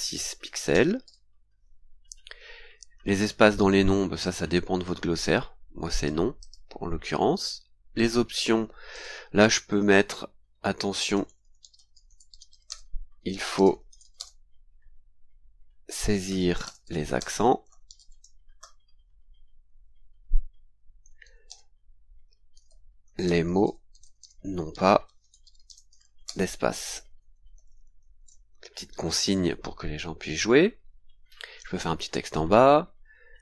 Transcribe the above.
6 pixels. Les espaces dans les noms, ça dépend de votre glossaire. Moi c'est non, en l'occurrence. Les options, là je peux mettre, attention, il faut saisir les accents. Les mots n'ont pas d'espace. Petite consigne pour que les gens puissent jouer. Je peux faire un petit texte en bas.